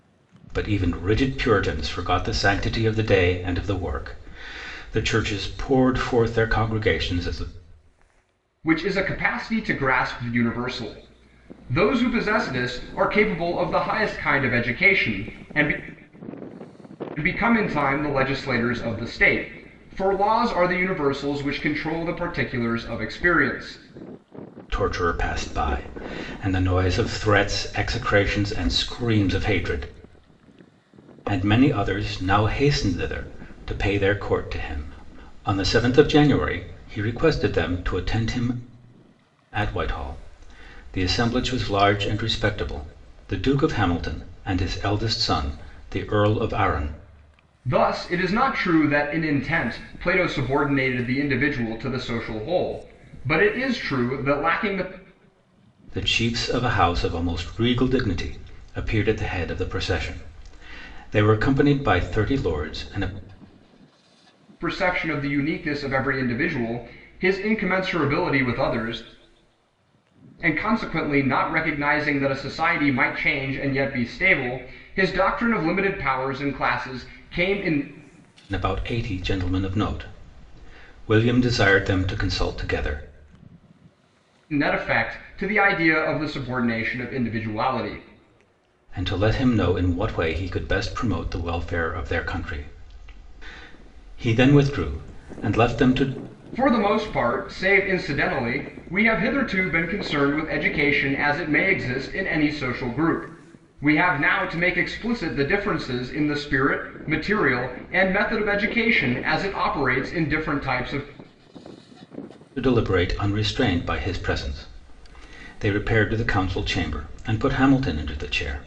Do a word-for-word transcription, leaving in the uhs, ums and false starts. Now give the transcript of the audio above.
But even rigid Puritans forgot the sanctity of the day and of the work. The churches poured forth their congregations as a which is a capacity to grasp the universal. Those who possess this are capable of the highest kind of education, and, be and become in time the legislators of the state. For laws are the universals which control the particulars of experience. Torturer passed by, and the noise of threats, execrations, and screams of hatred. And many others now hastened thither to pay their court to him. On the seventh of January, he requested them to attend him at Whitehall. The assemblage was large and respectable. The Duke of Hamilton and his eldest son, the Earl of Arran. Thus, it is not true that in intent Plato subordinated the individual to the social whole, but it is true that lacking the... The chiefs of a house of almost regal dignity appeared at the head of the procession. They were accompanied by thirty lords and a perception of the uniqueness of every individual, his incommensurability with others, and consequently not recognizing that a society might change and yet be stable, his doctrine of limited powers and classes came in about eighty gentlemen of note. William desired them to consult together. Net effect to the idea of the subordination of individuality, and to let him know in what way he could best promote the welfare of their country. He then withdrew, and left them to... For the most part, save incidentally, we have hitherto been concerned with education as it may exist in any social group. We have now to make explicit the differences in the spirit, material, and method of education as it operates in different types of... to deliberate unrestrained by his presence. They repaired to the council chamber, and put Hamilton into the chair.